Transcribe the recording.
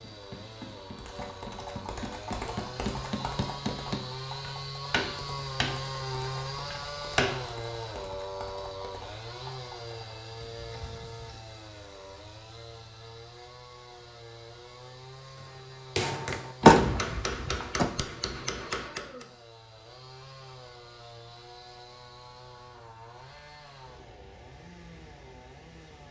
(no speech)